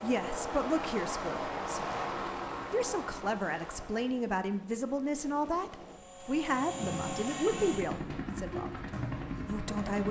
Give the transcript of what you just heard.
Yes, but look here, Squirrels. You're so clever at explaining about invisibleness and all that. We had Lamont and it would be real, said Robert. Oh, don't I